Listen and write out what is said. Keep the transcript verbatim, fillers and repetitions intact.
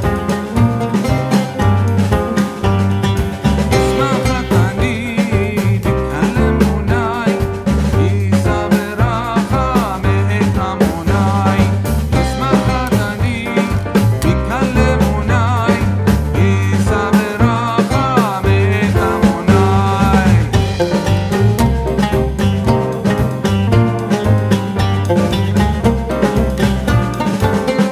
(no speech)